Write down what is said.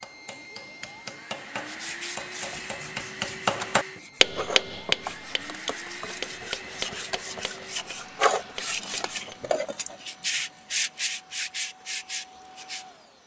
(no speech)